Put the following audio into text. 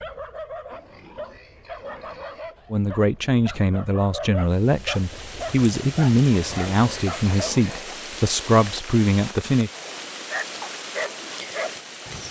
When the great change came at the last general election, he was ignominiously ousted from his seat, the Scrubs proving at the finish